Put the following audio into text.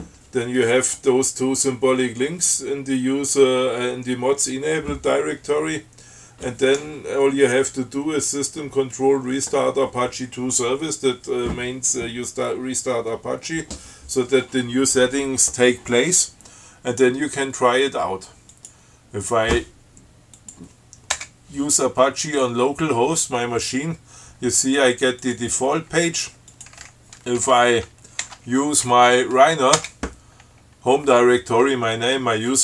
then you have those two symbolic links in the user in the mods enabled directory, and then all you have to do is system control restart Apache 2 service. That means you restart Apache so that the new settings take place, and then you can try it out. If I use Apache on localhost, my machine, you see I get the default page. If I use my Rainer home directory, my name, my user